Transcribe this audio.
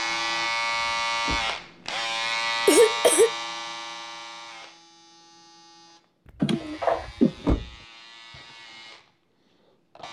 (no speech)